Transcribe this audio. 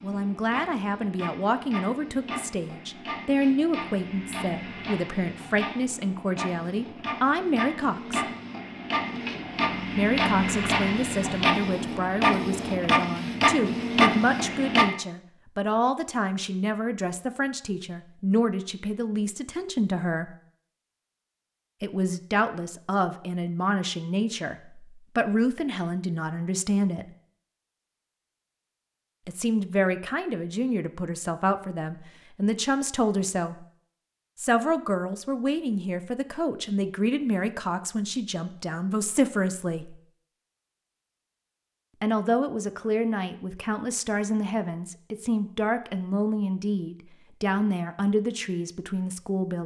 "Well, I'm glad I happened to be out walking and overtook the stage," their new acquaintance said, with apparent frankness and cordiality. "I'm Mary Cox." Mary Cox explained the system under which Briarwood was carried on, too, with much good nature, but all the time she never addressed the French teacher, nor did she pay the least attention to her. It was doubtless of an admonishing nature, but Ruth and Helen did not understand it. It seemed very kind of a junior to put herself out for them, and the chums told her so. Several girls were waiting here for the coach, and they greeted Mary Cox when she jumped down vociferously. And although it was a clear night with countless stars in the heavens, it seemed dark and lonely indeed down there under the trees between the school buildings.